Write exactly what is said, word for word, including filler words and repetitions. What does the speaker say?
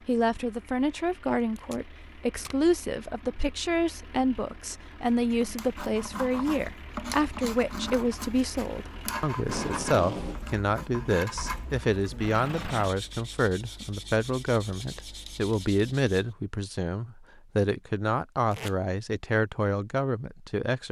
He left her the furniture of Gardencourt, exclusive of the pictures and books, and the use of the place for a year, after which it was to be sold. Congress itself cannot do this. If it is beyond the powers conferred on the federal government, it will be admitted, we presume, that it could not authorize a territorial government to exercise